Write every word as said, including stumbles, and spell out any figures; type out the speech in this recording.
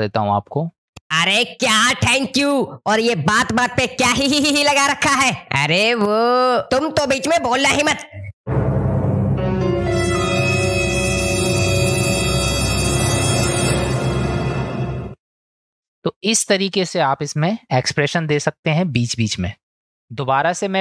देता हूँ आपको। अरे क्या थैंक यू, और ये बात बात पे क्या ही, ही, ही, ही लगा रखा है? अरे वो तुम तो बीच में बोलना ही मत। तो इस तरीके से आप इसमें एक्सप्रेशन दे सकते हैं बीच बीच में। दोबारा से मैं